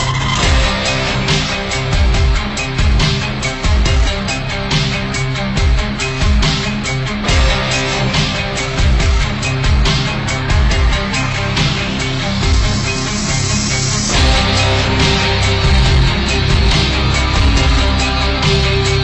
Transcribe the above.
(no speech)